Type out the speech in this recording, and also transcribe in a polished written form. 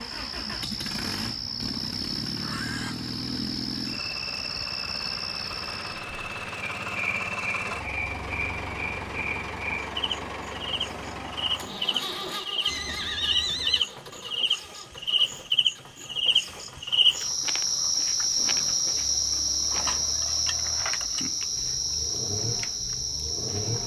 (no speech)